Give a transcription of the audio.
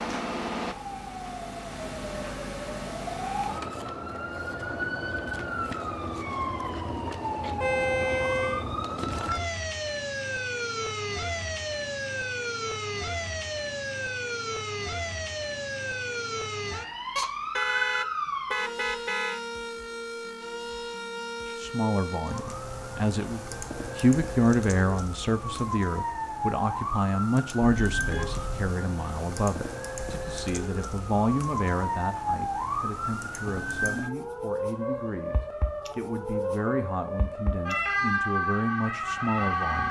Smaller volume, as a cubic yard of air on the surface of the Earth would occupy a much larger space if carried a mile above it. So to see that if a volume of air at that height had a temperature of 70 or 80 degrees, it would be very hot when condensed into a very much smaller volume.